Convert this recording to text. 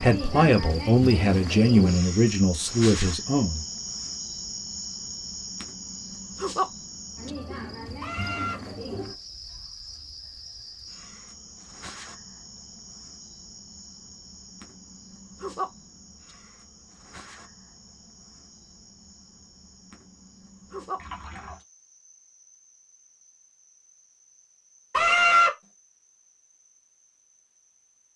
Had Pliable only had a genuine and original slew of his own,